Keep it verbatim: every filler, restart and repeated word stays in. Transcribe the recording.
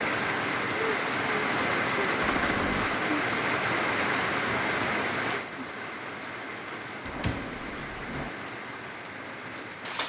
(no speech)